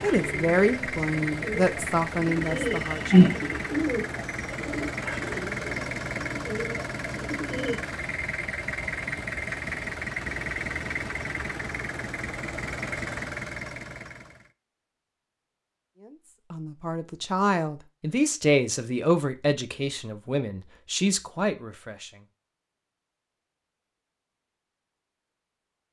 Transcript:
It is very plain. That's softening, that's the heart shape. On the part of the child. In these days of the over-education of women, she's quite refreshing.